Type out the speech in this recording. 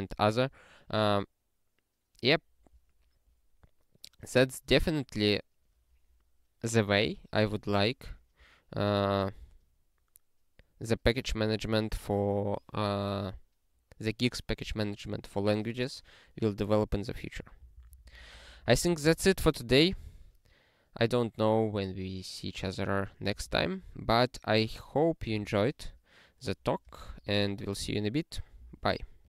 other. Yep, that's definitely the way I would like the package management for the Gix package management for languages will develop in the future. I think that's it for today. I don't know when we see each other next time, but I hope you enjoyed the talk, and we'll see you in a bit. Bye.